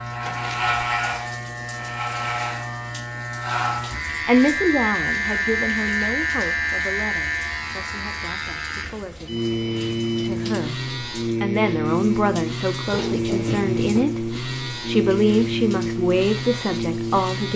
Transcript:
And Mrs. Allen had given her no hope of a letter till she had brought back to Fullerton, to her, and then their own brother so closely concerned in it, she believed she must waive the subject altogether.